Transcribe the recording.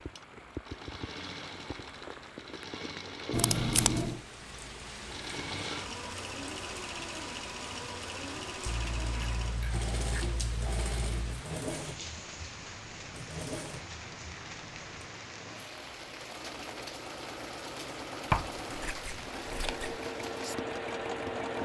(no speech)